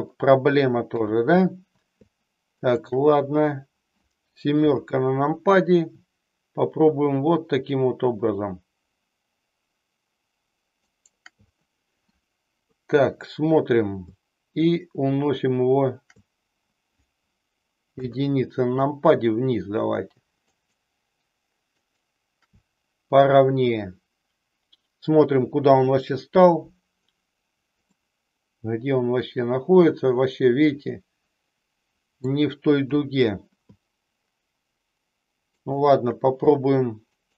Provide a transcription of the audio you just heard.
Проблема тоже, да? Так, ладно. Семерка на нампаде. Попробуем вот таким вот образом. Так, смотрим. И уносим его единицы на нампаде вниз. Давайте. Поровнее. Смотрим, куда он вообще стал. Где он вообще находится. Вообще, видите, не в той дуге. Ну ладно, попробуем